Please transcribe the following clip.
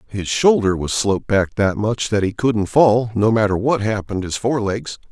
His shoulder was sloped back that much that he couldn't fall no matter what happened to his forelegs.